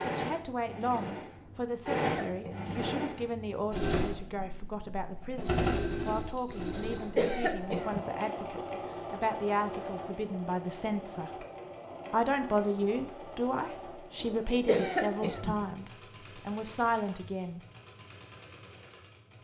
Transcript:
But you had to wait long, for the secretary, who should have given the order for you to go, forgot about the prisoner, while talking and even disputing with one of the advocates about the article forbidden by the censor. "I don't bother you, do I?" She repeated this several times, and was silent again.